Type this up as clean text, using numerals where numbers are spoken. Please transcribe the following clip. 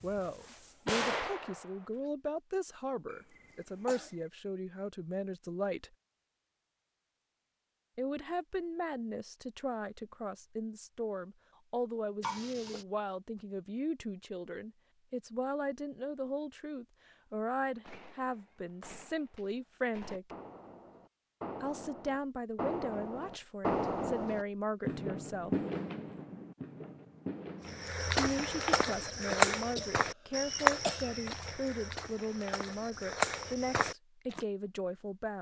Well, you're the pokest little girl about this harbor. It's a mercy I've showed you how to manage the light. It would have been madness to try to cross in the storm, although I was nearly wild thinking of you two children. It's while I didn't know the whole truth, or I'd have been simply frantic. I'll sit down by the window and watch for it, said Mary Margaret to herself. She knew she could trust Mary Margaret, careful, steady, prudent little Mary Margaret. The next, it gave a joyful bound.